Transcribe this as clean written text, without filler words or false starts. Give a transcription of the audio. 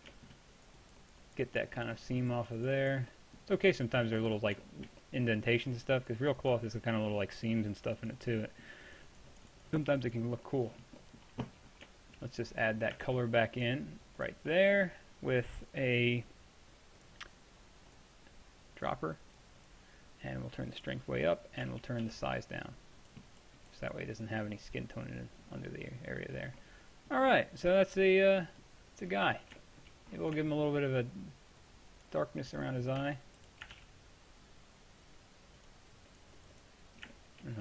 Get that kind of seam off of there. It's okay sometimes there are little like indentations and stuff, because real cloth is the kind of little like seams and stuff in it too. Sometimes it can look cool. Let's just add that color back in right there with a dropper, and we'll turn the strength way up and we'll turn the size down, so that way it doesn't have any skin tone in under the area there. Alright, so that's a guy. Maybe we'll give him a little bit of a darkness around his eye.